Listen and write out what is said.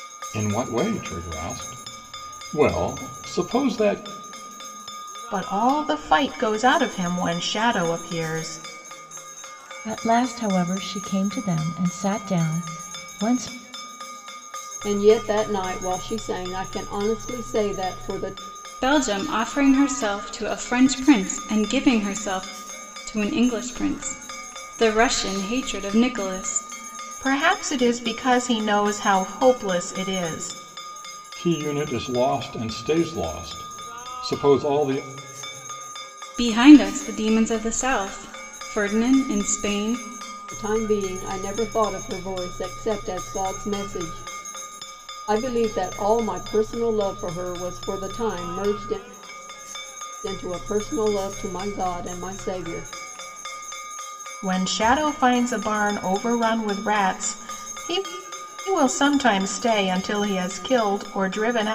In what way? Trigger asked. Well, suppose that... But all the fight goes out of him when Shadow appears. At last, however, she came to them and sat down once. And yet that night while she sang, I can honestly say that for the Belgium offering herself to a French prince and giving herself to an English prince, the Russian hatred of Nicholas. Perhaps it is because he knows how hopeless it is. Key unit is lost and stays lost. Suppose all the... Behind us, the demons of the south. Ferdinand in Spain. For the time being, I never thought of her voice except as God's message. I believe that all my personal love for her was for the time merged into a personal love to my God and my Savior. When Shadow finds a barn overrun with rats, he will sometimes stay until he has killed or driven